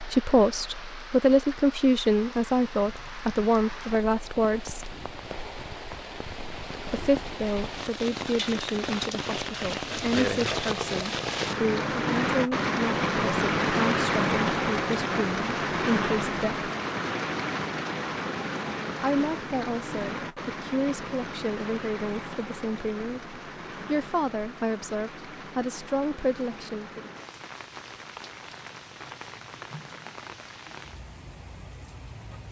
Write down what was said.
She paused, with a little confusion, as I thought, at the warmth of her last words. The 5th bill forbade the admission into the hospital of any sick person who, on entering, could not be placed arm-stricken in a fitted room in case of death. I remarked there also a curious collection of engravings of the same period. Your father, I observed, had a strong predilection for the